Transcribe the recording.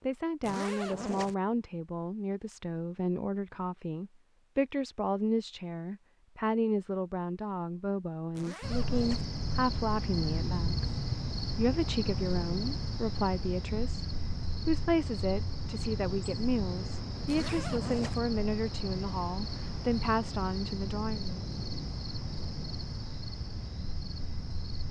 They sat down at a small round table near the stove and ordered coffee. Victor sprawled in his chair, patting his little brown dog, Bobo, and looking half-laughingly at Max. "You have a cheek of your own," replied Beatrice. "Whose place is it to see that we get meals?" Beatrice listened for a minute or two in the hall, then passed on into the drawing room.